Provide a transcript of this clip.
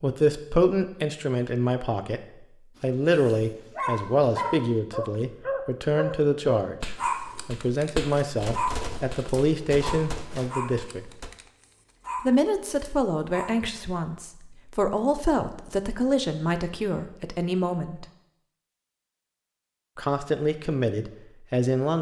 With this potent instrument in my pocket, I literally, as well as figuratively, returned to the charge and presented myself at the police station of the district. The minutes that followed were anxious ones, for all felt that a collision might occur at any moment. Constantly committed, as in London.